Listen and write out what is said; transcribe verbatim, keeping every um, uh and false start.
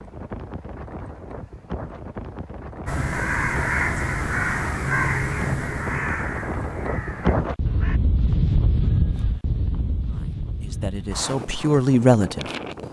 That it is so purely relative.